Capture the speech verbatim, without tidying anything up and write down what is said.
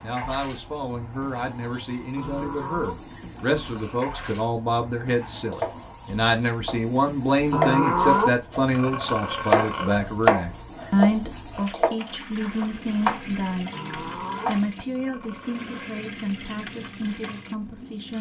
Now, if I was following her, I'd never see anybody but her. The rest of the folks could all bob their heads silly. And I'd never see one blame thing except that funny little soft spot at the back of her neck. The mind of each living thing dies. The material disintegrates and passes into decomposition